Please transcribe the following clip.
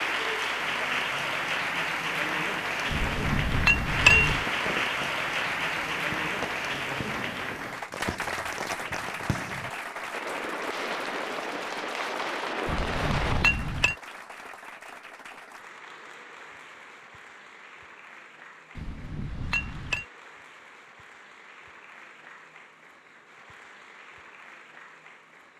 (no speech)